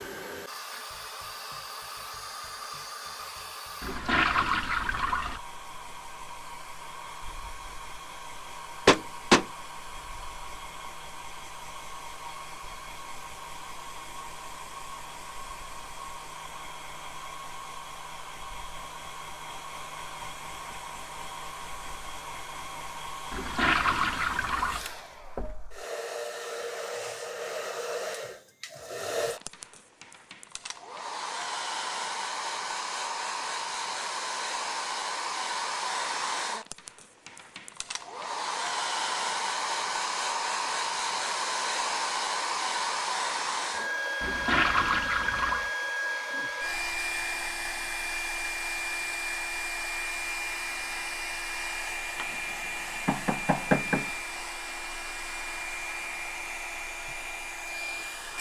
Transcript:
(no speech)